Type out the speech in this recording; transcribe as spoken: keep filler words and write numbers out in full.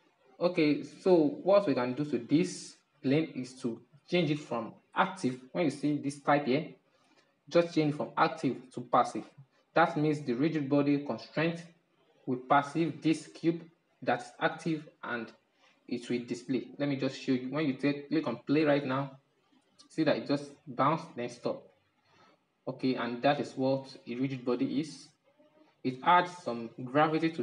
Okay, so what we can do to this plane is to change it from active. When you see this type here, just change it from active to passive. That means the rigid body constraint will passive this cube that's active and it will display. Let me just show you. When you take click on play right now, see that it just bounced then stop. Okay, and that is what a rigid body is. It adds some gravity to